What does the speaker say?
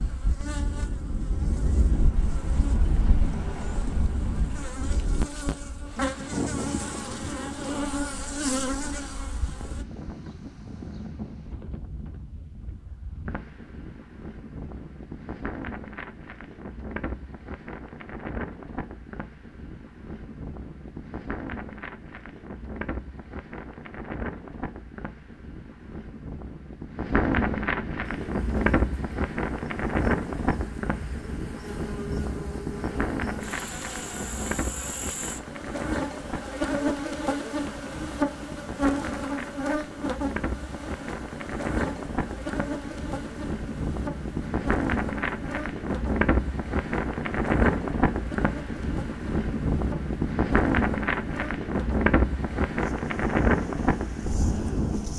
(no speech)